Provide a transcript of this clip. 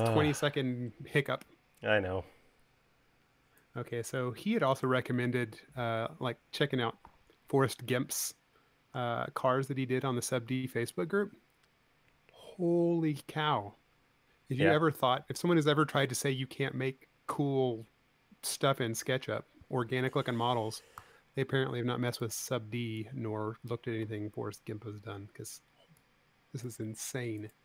20-second hiccup. I know. Okay, so he had also recommended like checking out Forrest Gimp's cars that he did on the Sub D Facebook group. Holy cow. If you ever thought, if someone has ever tried to say you can't make cool stuff in SketchUp, organic looking models, they apparently have not messed with Sub D nor looked at anything Forrest Gimp has done, because this is insane.